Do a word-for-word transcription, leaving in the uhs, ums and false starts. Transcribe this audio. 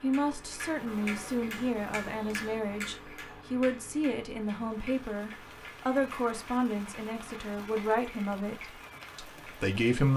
He must certainly soon hear of Anna's marriage. He would see it in the home paper. Other correspondents in Exeter would write him of it. They gave him